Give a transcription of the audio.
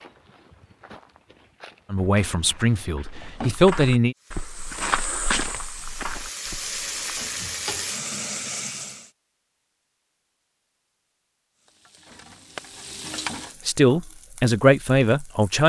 away from Springfield, he felt that he needed Still, as a great favour, I'll charge